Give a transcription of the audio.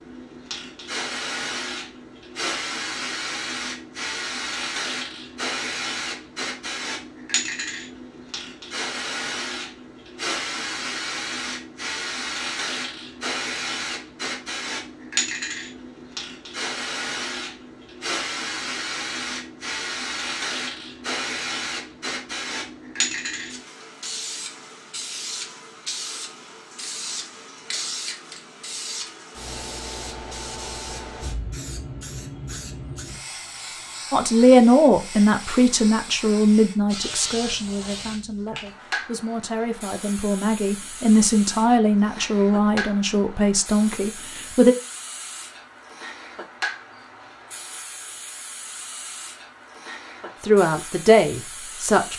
What Leonore, in that preternatural midnight excursion with her phantom lover, was more terrified than poor Maggie in this entirely natural ride on a short-paced donkey, with it. Throughout the day, such